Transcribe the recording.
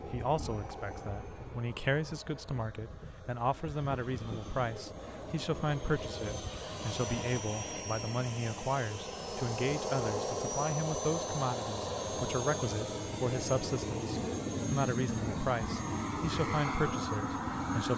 He also expects that, when he carries his goods to market and offers them at a reasonable price, he shall find purchasers, and shall be able, by the money he acquires, to engage others to supply him with those commodities which are requisite for his subsistence, whom at a reasonable price he shall find purchasers, and shall